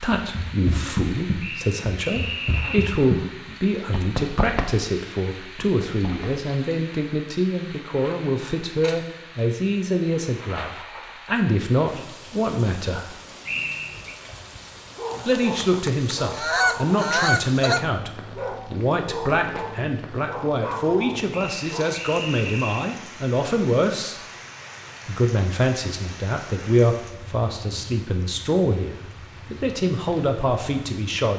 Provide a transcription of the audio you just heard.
that you fool, said Sancho. It will be only to practice it for 2 or 3 years, and then dignity and decorum will fit her as easily as a glove. And if not, what matter? Let each look to himself, and not try to make out white, black, and black, white, for each of us is as God made him, aye, and often worse. The good man fancies, no doubt, that we are fast asleep in the straw here, but let him hold up our feet to be shod,